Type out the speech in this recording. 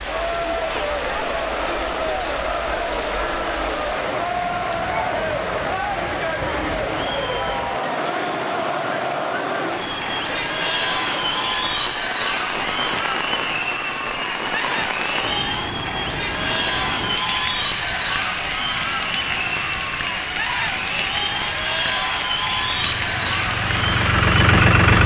(no speech)